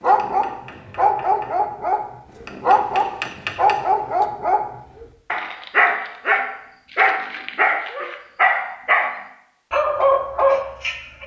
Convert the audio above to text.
(no speech)